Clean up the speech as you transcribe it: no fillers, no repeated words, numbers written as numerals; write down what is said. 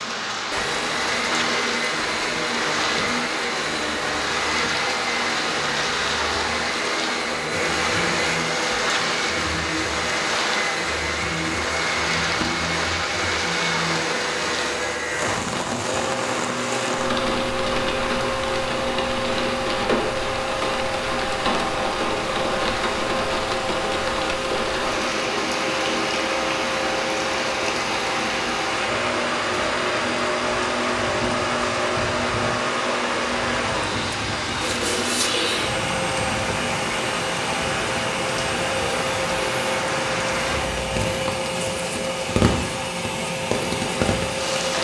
(no speech)